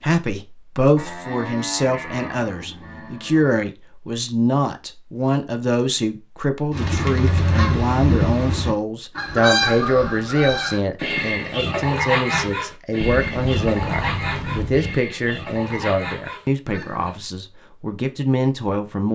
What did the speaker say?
happy both for himself and others. The curé was not one of those who cripple the truth and blind their own souls. Dom Pedro Brazil sent, in 1876, a work on his empire, with his picture and his autograph. Newspaper offices where gifted men toiled for